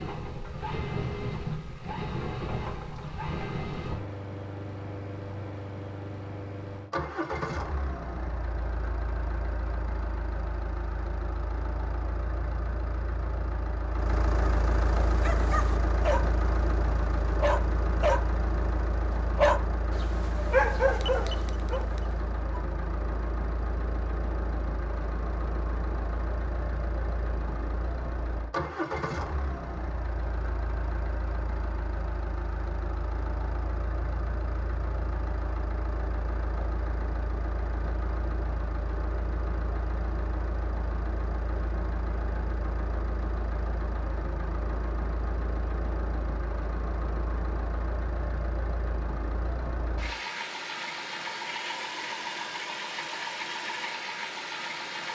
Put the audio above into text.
(no speech)